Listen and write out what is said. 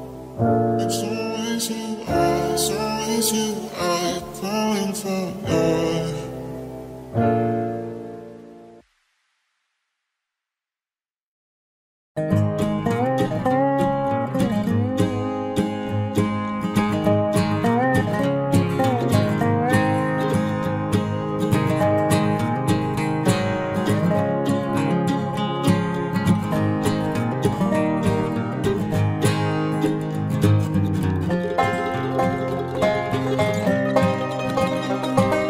It's always you I calling for love.